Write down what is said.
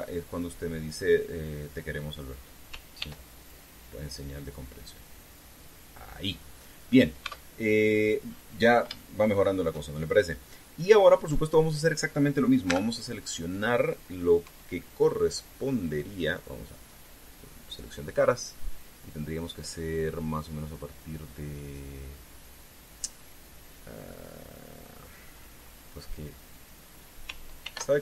es cuando usted me dice te queremos, Alberto. ¿Sí? En señal de comprensión. Ahí. Bien. Ya va mejorando la cosa, ¿no le parece? Y ahora, por supuesto, vamos a hacer exactamente lo mismo. Vamos a seleccionar lo que correspondería. Vamos a selección de caras. Y tendríamos que hacer más o menos a partir de... pues que...